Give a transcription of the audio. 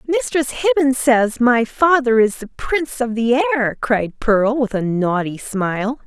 "Mistress Hibbins says my father is the Prince of the Air," cried Pearl with a naughty smile.